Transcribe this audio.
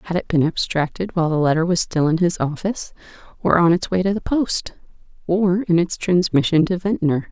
Had it been abstracted while the letter was still in his office, or on its way to the post, or in its transmission to Ventnor?